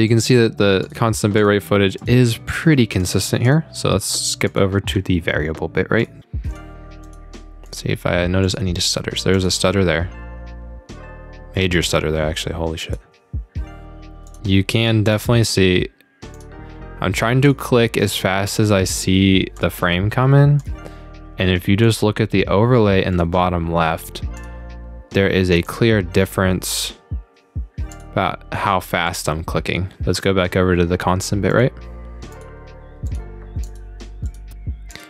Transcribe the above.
You can see that the constant bitrate footage is pretty consistent here. So let's skip over to the variable bitrate. See if I notice any stutters. There's a stutter there. Major stutter there, actually. Holy shit. You can definitely see I'm trying to click as fast as I see the frame come in. And if you just look at the overlay in the bottom left, there is a clear difference about how fast I'm clicking. Let's go back over to the constant bitrate.